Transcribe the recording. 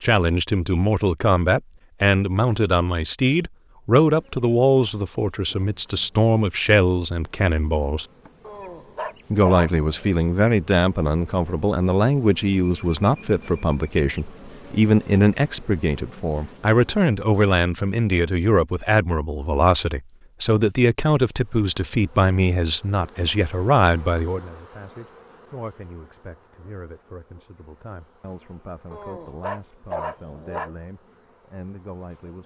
challenged him to mortal combat, and, mounted on my steed, rode up to the walls of the fortress amidst a storm of shells and cannonballs. Golightly was feeling very damp and uncomfortable, and the language he used was not fit for publication, even in an expurgated form. I returned overland from India to Europe with admirable velocity, so that the account of Tipu's defeat by me has not as yet arrived by the ordinary passage, nor can you expect to hear of it for a considerable time. From Pathanakot, the last poem fell dead lame, and Golightly was